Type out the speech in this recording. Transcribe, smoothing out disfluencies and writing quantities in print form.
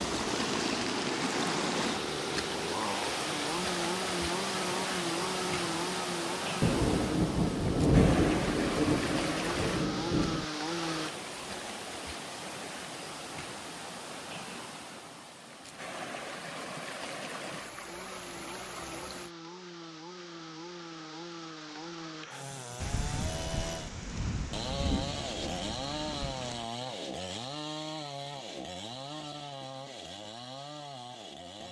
(no speech)